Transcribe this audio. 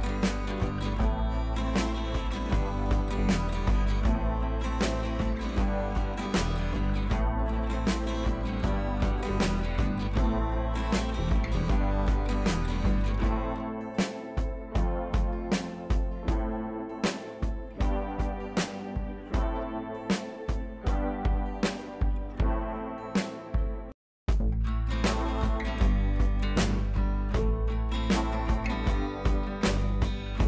(no speech)